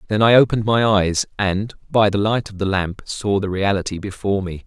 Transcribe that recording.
Then I opened my eyes and, by the light of the lamp, saw the reality before me.